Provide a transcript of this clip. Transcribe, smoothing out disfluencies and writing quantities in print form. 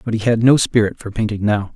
but he had no spirit for painting now.